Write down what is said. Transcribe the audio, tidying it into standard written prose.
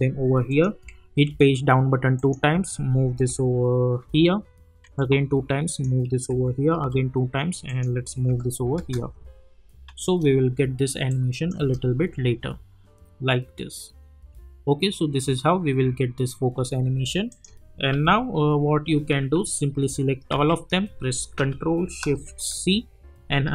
Then over here, hit page down button 2 times, move this over here, again 2 times, move this over here, again 2 times, and let's move this over here. So we will get this animation a little bit later, like this. Okay, so this is how we will get this focus animation. And now what you can do, simply select all of them, press Ctrl Shift C, and